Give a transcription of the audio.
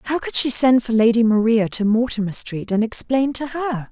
How could she send for Lady Maria to Mortimer Street and explain to her?